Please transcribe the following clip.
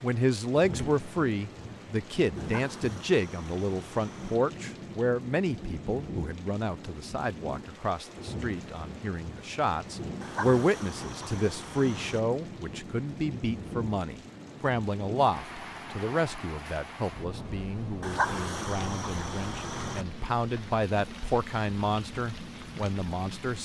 When his legs were free, the kid danced a jig on the little front porch, where many people who had run out to the sidewalk across the street on hearing the shots were witnesses to this free show, which couldn't be beat for money, scrambling aloft to the rescue of that helpless being who was being drowned and wrenched and pounded by that porcine monster when the monster